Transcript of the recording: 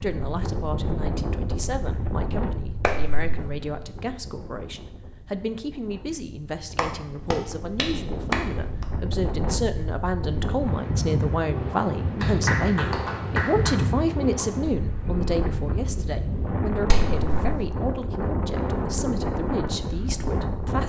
During the latter part of 1927, my company, the American Radioactive Gas Corporation, had been keeping me busy investigating reports of unusual phenomena observed in certain abandoned coal mines near the Wyoming Valley in Pennsylvania. It wanted 5 minutes of noon on the day before yesterday when there appeared a very odd-looking object on the summit of the ridge to the eastward, fast